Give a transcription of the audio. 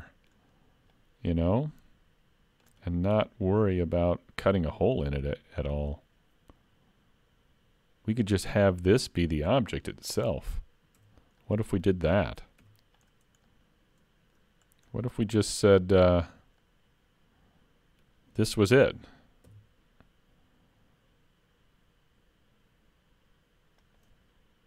you know, and not worry about cutting a hole in it at all. We could just have this be the object itself. What if we did that? What if we just said this was it?